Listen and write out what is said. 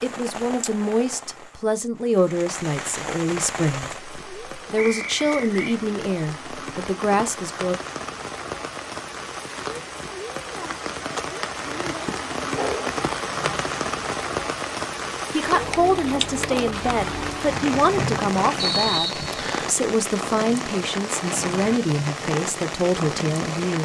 It was one of the moist, pleasantly odorous nights of early spring. There was a chill in the evening air, but the grass was growing. He caught cold and has to stay in bed, but he wanted to come awful bad. It was the fine patience and serenity in her face that told her tale of you.